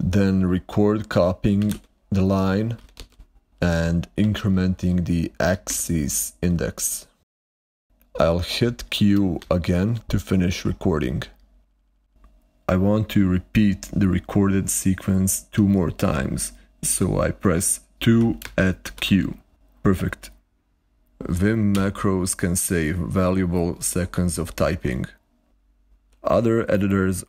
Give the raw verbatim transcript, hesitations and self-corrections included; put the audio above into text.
then record copying the line and incrementing the axis index. I'll hit Q again to finish recording. I want to repeat the recorded sequence two more times, so I press two at Q. Perfect. Vim macros can save valuable seconds of typing. Other editors